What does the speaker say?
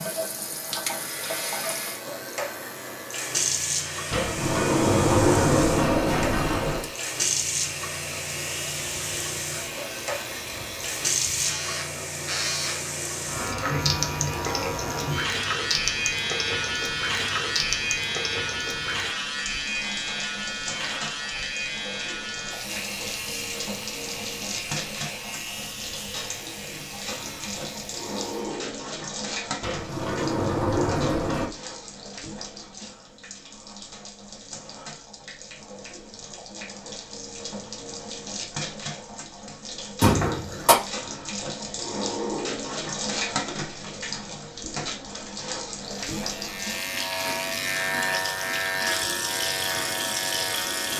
(no speech)